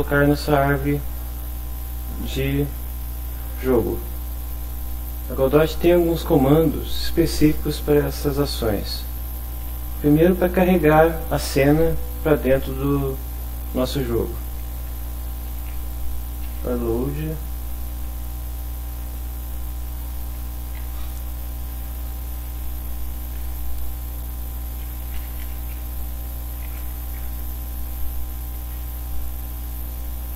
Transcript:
colocar no serve de jogo. A Godot tem alguns comandos específicos para essas ações. Primeiro, para carregar a cena para dentro do nosso jogo. Load.